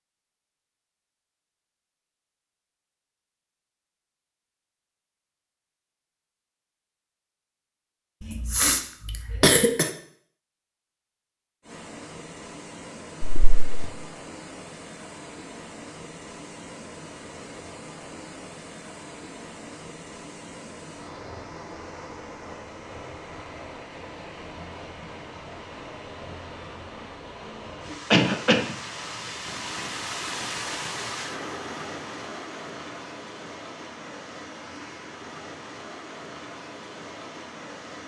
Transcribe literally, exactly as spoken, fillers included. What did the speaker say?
(no speech)